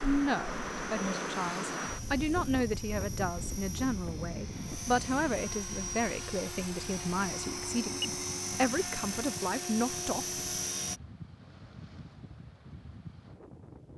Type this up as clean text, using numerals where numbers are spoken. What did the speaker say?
No, admitted Charles. I do not know that he ever does, in a general way, but however it is a very clear thing that he admires you exceedingly. Every comfort of life knocked off